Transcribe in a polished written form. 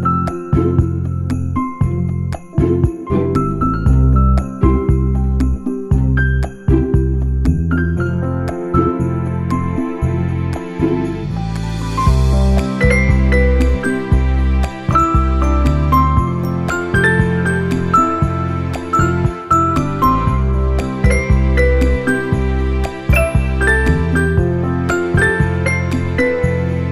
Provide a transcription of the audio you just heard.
(no speech)